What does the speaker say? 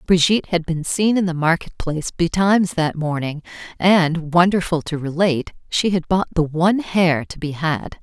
Brigitte had been seen in the marketplace betimes that morning, and, wonderful to relate, she had bought the one hare to be had.